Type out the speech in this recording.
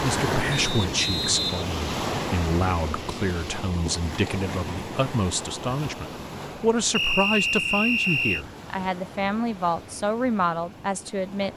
Mr. Bashwood, she exclaimed, in loud, clear tones indicative of the utmost astonishment. What a surprise to find you here. I had the family vault so remodeled as to admit